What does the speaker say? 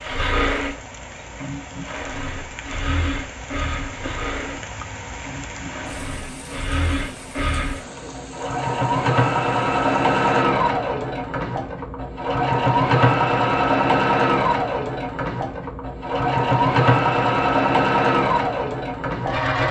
(no speech)